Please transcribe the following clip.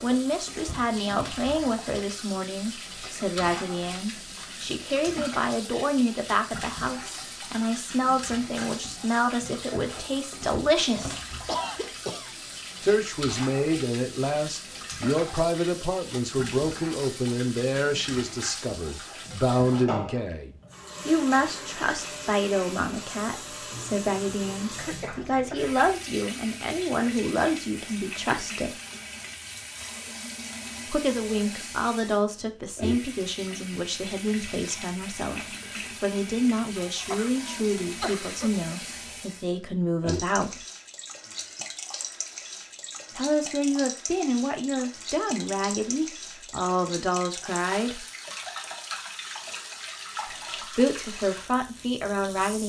"When Mistress had me out playing with her this morning," said Raggedy Ann, "she carried me by a door near the back of the house, and I smelled something which smelled as if it would taste delicious." Search was made, and at last your private apartments were broken open, and there she was discovered, bound and gagged. "You must trust Fido, Mama Cat," said Raggedy Ann, "because he loves you, and anyone who loves you can be trusted." Quick as a wink, all the dolls took the same positions in which they had been placed by Marcella, for they did not wish really truly people to know that they could move about. "Tell us where you have been and what you have done, Raggedy," all the dolls cried. Boots, with her front feet around Raggedy